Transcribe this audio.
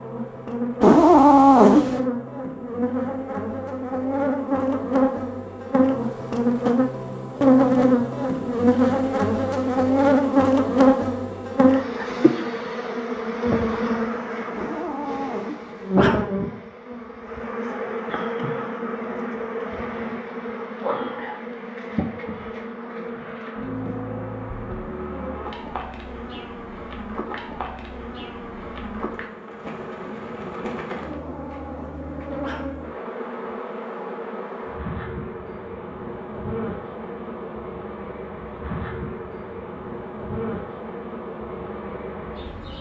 (no speech)